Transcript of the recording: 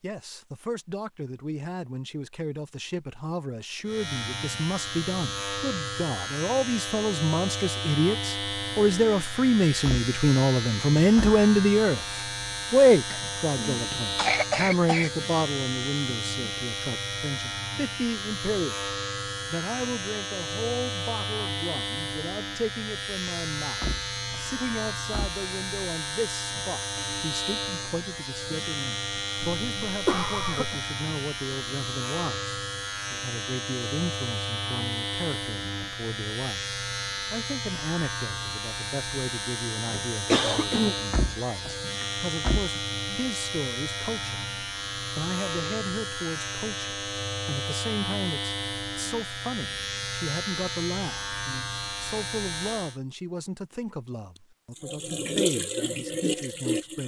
Yes, the first doctor that we had when she was carried off the ship at Havre assured me that this must be done. Good God, are all these fellows monstrous idiots? Or is there a Freemasonry between all of them, from end to end of the earth? Wait, cried Villefort, hammering with the bottle on the windowsill to attract attention. 50 imperial. That I will drink a whole bottle of rum without taking it from my mouth, sitting outside the window on this spot. He stooped and pointed to the sloping lamp. For it is perhaps important that you should know what the old gentleman was. He had a great deal of influence in forming the character of my poor dear wife. I think an anecdote is about the best way to give you an idea of what the old gentleman's life. Because, of course, his story is culture, and I had to head her towards culture. And at the same time, it's so funny. She hadn't got the laugh. And so full of love, and she wasn't to think of love. I forgot to bathe, and his features no expression.